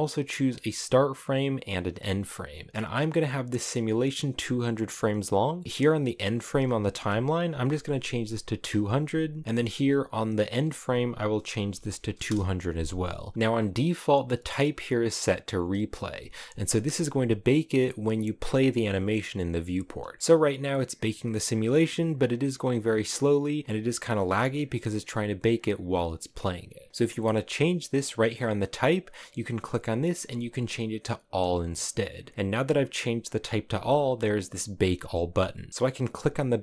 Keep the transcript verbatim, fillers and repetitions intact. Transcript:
Also choose a start frame and an end frame, and I'm going to have this simulation two hundred frames long. Here on the end frame on the timeline, I'm just going to change this to two hundred, and then here on the end frame, I will change this to two hundred as well. Now on default, the type here is set to replay, and so this is going to bake it when you play the animation in the viewport. So right now it's baking the simulation, but it is going very slowly, and it is kind of laggy because it's trying to bake it while it's playing it. So if you want to change this right here on the type, you can click on this and you can change it to all instead. And now that I've changed the type to all, there's this bake all button. So I can click on the